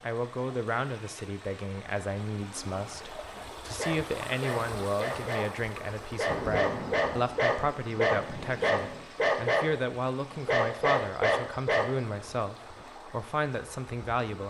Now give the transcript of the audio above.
I will go the round of the city begging, as I needs must, to see if anyone will give me a drink and a piece of bread. I left my property without protection, and fear that while looking for my father I shall come to ruin myself, or find that something valuable